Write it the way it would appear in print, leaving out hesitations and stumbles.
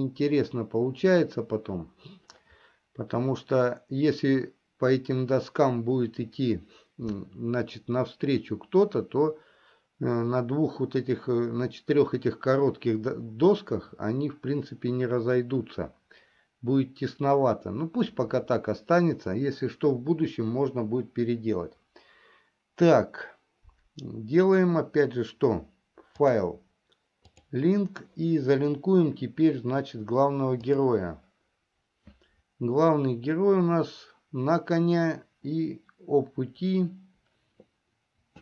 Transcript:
интересно получается потом. Потому что если по этим доскам будет идти, значит, навстречу кто-то, то на двух вот этих, на 4 этих коротких досках они в принципе не разойдутся. Будет тесновато. Ну пусть пока так останется. Если что, в будущем можно будет переделать. Так, делаем опять же что? Файл, линк, и залинкуем теперь, значит, главного героя. Главный герой у нас на коне, и о пути